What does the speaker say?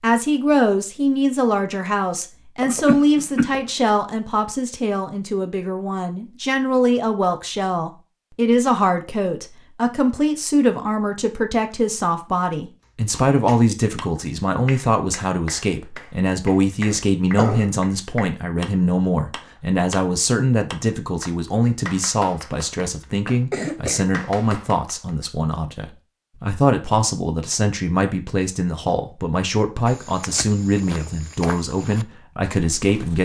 As he grows, he needs a larger house, and so leaves the tight shell and pops his tail into a bigger one, generally a whelk shell. It is a hard coat, a complete suit of armor to protect his soft body. In spite of all these difficulties, my only thought was how to escape, and as Boethius gave me no hints on this point, I read him no more. And as I was certain that the difficulty was only to be solved by stress of thinking, I centered all my thoughts on this one object. I thought it possible that a sentry might be placed in the hall, but my short pike ought to soon rid me of him. Door was open, I could escape and get